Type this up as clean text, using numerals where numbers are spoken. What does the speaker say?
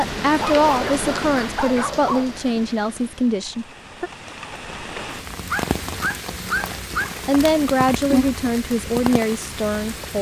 After all, this occurrence produced but little change in Elsie's condition, and then gradually returned to his ordinary stern,